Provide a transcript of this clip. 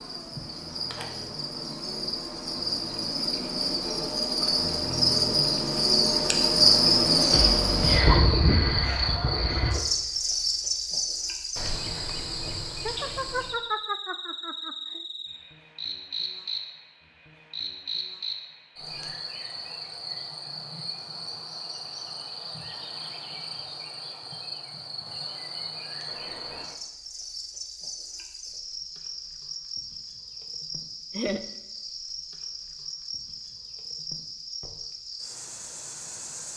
(no speech)